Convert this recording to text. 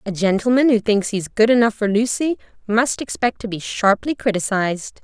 A gentleman who thinks he's good enough for Lucy must expect to be sharply criticized.